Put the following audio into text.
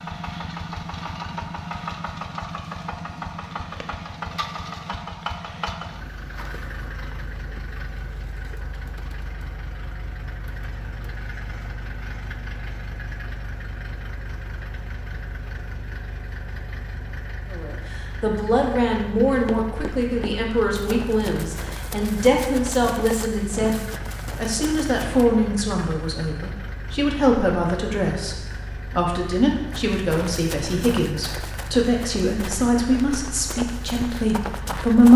The blood ran more and more quickly through the emperor's weak limbs, and Death himself listened and said, as soon as that fawning slumber was over, she would help her mother to dress. After dinner, she would go and see Bessie Higgins. To vex you, and besides, we must speak gently, for Mamma